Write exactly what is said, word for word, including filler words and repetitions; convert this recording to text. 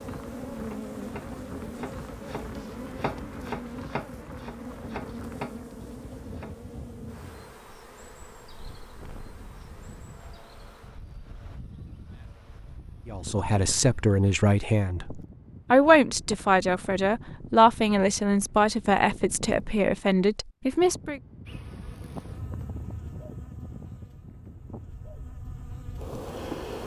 He also had a scepter in his right hand. I won't, defied Elfreda, laughing a little in spite of her efforts to appear offended. If Miss Briggs...